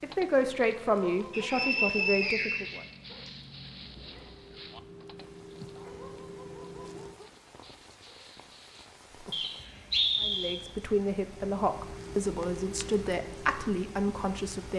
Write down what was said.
If they go straight from you, the shot is not a very difficult one. Legs between the hip and the hock, visible as it stood there utterly unconscious of them.